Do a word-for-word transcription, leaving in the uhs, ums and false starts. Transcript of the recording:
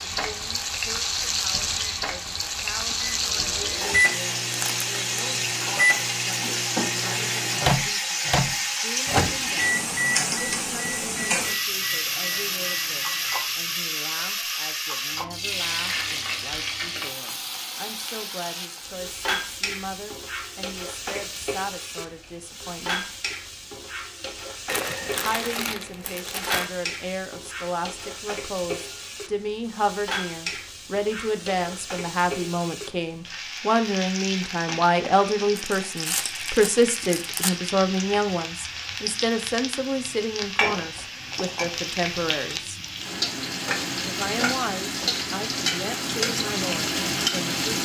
I'm so glad his choice suits you, Mother, and he is spared the saddest sort of disappointment. Hiding his impatience under an air of scholastic repose, Demi hovered near, ready to advance when the happy moment came, wondering meantime why elderly persons persisted in absorbing young ones, instead of sensibly sitting in corners with their contemporaries. If I am wise, I can yet save my Lord, and the